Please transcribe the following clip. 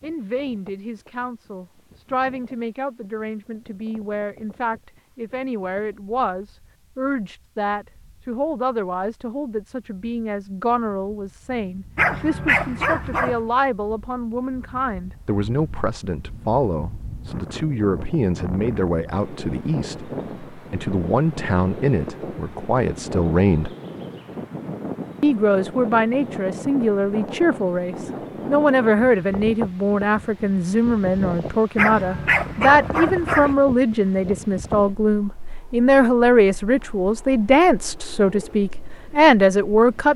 In vain did his counsel, striving to make out the derangement to be where, in fact, if anywhere, it was, urged that, to hold otherwise, to hold that such a being as Goneril was sane, this was constructively a libel upon womankind. There was no precedent to follow, so the two Europeans had made their way out to the east, and to the one town in it where quiet still reigned. Negroes were by nature a singularly cheerful race. No one ever heard of a native-born African Zimmerman or Torquemada, that even from religion they dismissed all gloom. In their hilarious rituals they danced, so to speak, and, as it were, cut